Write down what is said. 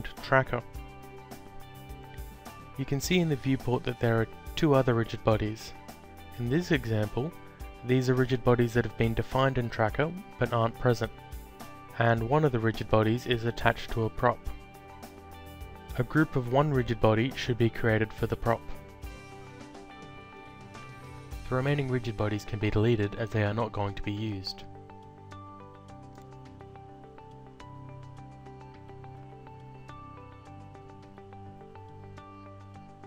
tracker. You can see in the viewport that there are two other rigid bodies. In this example, these are rigid bodies that have been defined in tracker but aren't present, and one of the rigid bodies is attached to a prop. A group of one rigid body should be created for the prop. The remaining rigid bodies can be deleted as they are not going to be used.